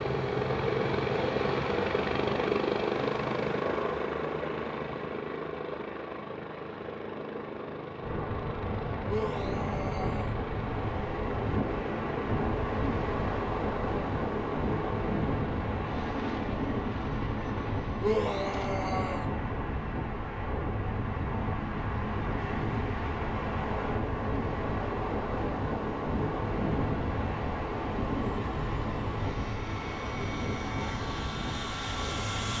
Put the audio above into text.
(no speech)